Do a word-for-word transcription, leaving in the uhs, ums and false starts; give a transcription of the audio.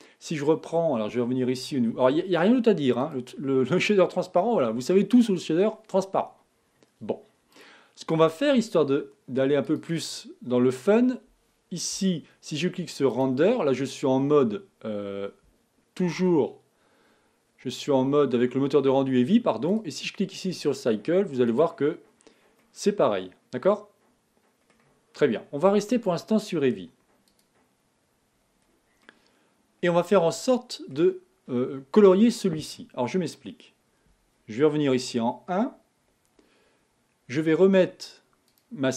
Si je reprends, alors je vais revenir ici. Alors il n'y a, a rien d'autre à dire. Hein. Le, le, le shader transparent, voilà, vous savez tout sur le shader transparent. Bon. Ce qu'on va faire, histoire d'aller un peu plus dans le fun, ici, si je clique sur Render, là je suis en mode euh, toujours, je suis en mode avec le moteur de rendu Eevee, pardon, et si je clique ici sur Cycle, vous allez voir que c'est pareil, d'accord? Très bien, on va rester pour l'instant sur Eevee. Et on va faire en sorte de euh, colorier celui-ci. Alors je m'explique. Je vais revenir ici en un. Je vais remettre ma